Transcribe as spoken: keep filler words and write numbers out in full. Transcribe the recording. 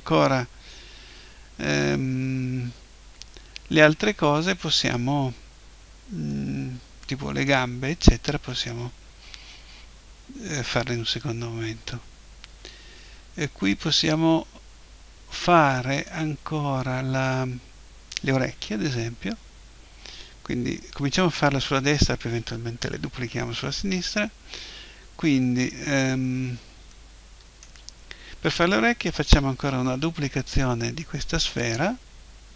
Ancora ehm, le altre cose possiamo mh, tipo le gambe eccetera possiamo eh, farle in un secondo momento. E qui possiamo fare ancora la, le orecchie ad esempio, quindi cominciamo a farle sulla destra, poi eventualmente le duplichiamo sulla sinistra. Quindi ehm, per fare le orecchie facciamo ancora una duplicazione di questa sfera,